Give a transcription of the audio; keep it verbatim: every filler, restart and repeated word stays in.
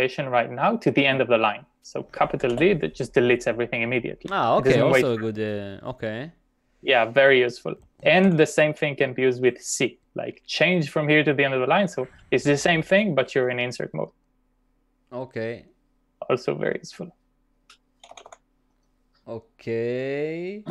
right now to the end of the line. So capital D that just deletes everything immediately. Ah, okay, also good. Uh, okay. Yeah, very useful. And the same thing can be used with C, like change from here to the end of the line. So it's the same thing, but you're in insert mode. Okay. Also very useful. Okay.